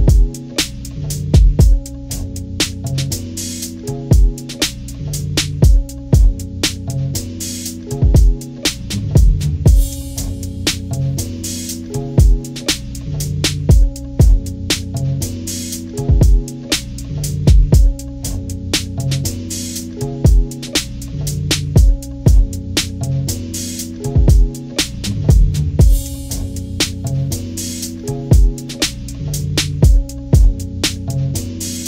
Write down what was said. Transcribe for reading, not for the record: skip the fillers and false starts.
(no speech)